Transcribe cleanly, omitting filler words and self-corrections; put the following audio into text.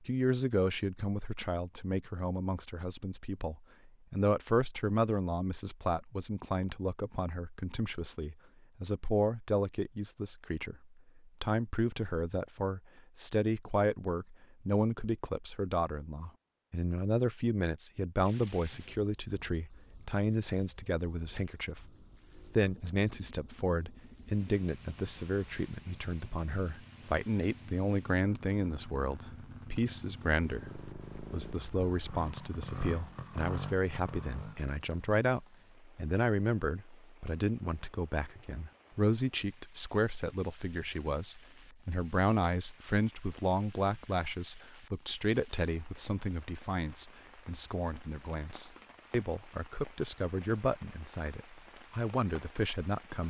2 years ago she had come with her child to make her home amongst her husband's people, and though at first her mother-in-law, Mrs. Platt, was inclined to look upon her contemptuously, as a poor, delicate, useless creature, time proved to her that for steady, quiet work no one could eclipse her daughter-in-law. And in another few minutes he had bound the boy securely to the tree, tying his hands together with his handkerchief. Then, as Nancy stepped forward, indignant at this severe treatment, he turned upon her. "Fightin' ain't the only grand thing in this world. Peace is grander," was the slow response to this appeal. "And I was very happy then, and I jumped right out. And then I remembered, but I didn't want to go back again." Rosy-cheeked, square-set little figure she was, and her brown eyes, fringed with long black lashes, looked straight at Teddy with something of defiance and scorn in their glance. "Abel, our cook discovered your button inside it. I wonder the fish had not come